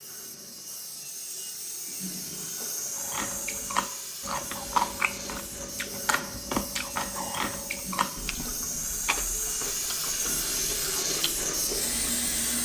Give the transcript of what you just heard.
(no speech)